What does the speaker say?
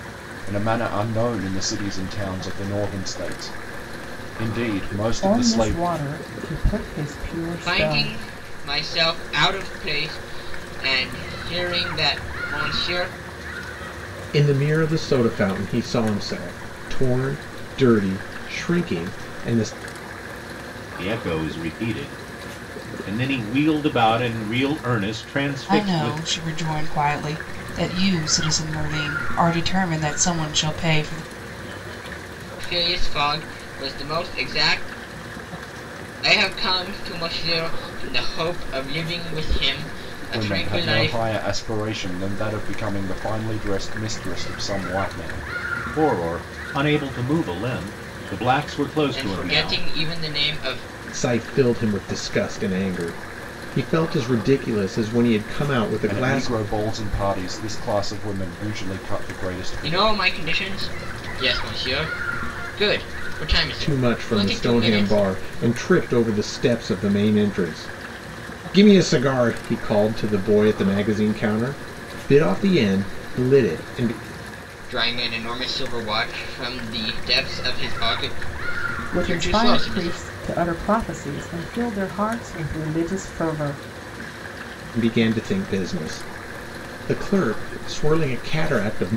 in a manner unknown in the cities and towns of the northern states. Indeed, most of the slave water to put his pure finding myself out of place and hearing that Monsieur... In the mirror of the soda fountain, he saw himself, torn, dirty, shrinking, and the echo is repeated. And then he wheeled about in real earnest, transfixed I know, she rejoined quietly, that you, Citizen Merlin, are determined that someone shall pay for the... Furious fog was the most exact. I have come to Monsieur in the hope of living with him a tranquil life. No higher aspiration than that of becoming the finely dressed mistress of some white man. Horror, unable to move a limb, the blacks were close to him forgetting now. Even the name of... Sight filled him with disgust and anger. He felt as ridiculous as when he had come out with a glass... At Negro balls and parties, this class of women usually cut the greatest... You know my conditions? Yes, Monsieur. Good. What time is it? Too much from the Stoneham bar, and tripped over the steps of the main entrance. "Give me a cigar," he called to the boy at the magazine counter. Bit off the end, lit it, and... Drawing an enormous silver watch from the depths of his pocket. Which inspired priests to utter prophecies and filled their hearts with religious fervor. Began to think business. The clerk, swirling a cataract of